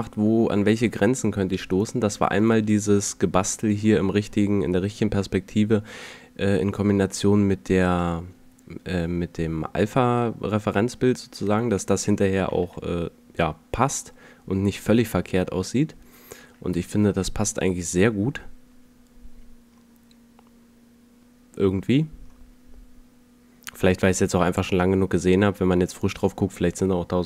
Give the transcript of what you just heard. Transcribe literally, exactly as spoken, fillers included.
wo, an welche Grenzen könnte ich stoßen. Das war einmal dieses Gebastel hier im richtigen, in der richtigen Perspektive äh, in Kombination mit der äh, mit dem Alpha-Referenzbild sozusagen, dass das hinterher auch äh, ja, passt und nicht völlig verkehrt aussieht. Und ich finde, das passt eigentlich sehr gut. Irgendwie. Vielleicht, weil ich es jetzt auch einfach schon lange genug gesehen habe, wenn man jetzt frisch drauf guckt, vielleicht sind da auch tausend